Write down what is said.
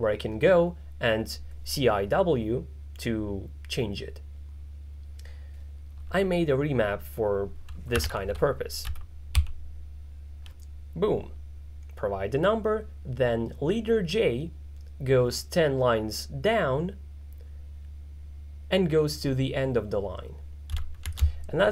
where I can go and CIW to change it. I made a remap for this kind of purpose. Boom. Provide the number, then leader J goes 10 lines down and goes to the end of the line.